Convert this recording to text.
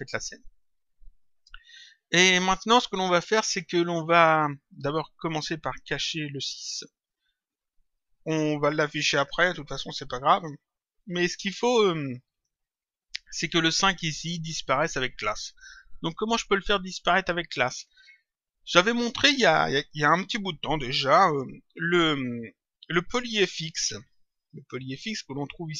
faites la scène. Et maintenant, ce que l'on va faire, c'est que l'on va d'abord commencer par cacher le 6. On va l'afficher après, de toute façon, c'est pas grave. Mais ce qu'il faut, c'est que le 5 ici disparaisse avec classe. Donc comment je peux le faire disparaître avec classe? J'avais montré il y a un petit bout de temps déjà le polyfx. Le polyfx que l'on trouve